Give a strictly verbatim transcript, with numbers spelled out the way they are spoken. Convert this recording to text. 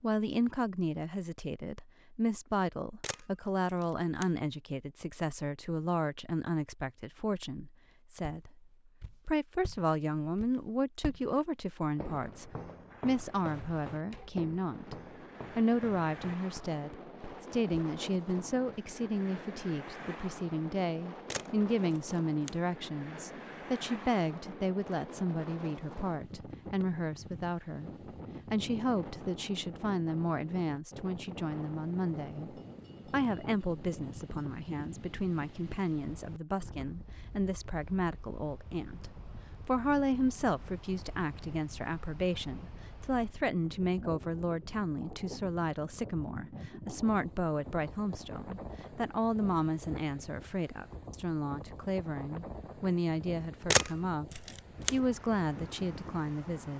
While the Incognita hesitated, Miss Bydel, a collateral and uneducated successor to a large and unexpected fortune, said, 'Pray, first of all, young woman, what took you over to foreign parts?' Miss Arbe, however, came not. A note arrived in her stead, stating that she had been so exceedingly fatigued the preceding day, in giving so many directions, that she begged they would let somebody read her part, and rehearse without her; and she hoped that she should find them more advanced when she joined them on Monday. 'I have ample business upon my hands between my companions of the buskin and this pragmatical old aunt; for Harleigh himself refused to act against her approbation, till I threatened to make over Lord Townly to Sir Lyell Sycamore, a smart beau at Brighthelmstone, that all the mammas and aunts are afraid of. Sister-in-law to Clavering, when the idea had first come up, he was glad that she had declined the visit.